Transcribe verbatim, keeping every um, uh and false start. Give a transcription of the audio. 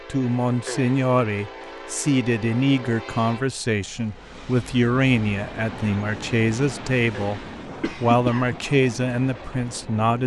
to Monsignore, seated in eager conversation with Urania at the Marchesa's table, while the Marchesa and the prince nodded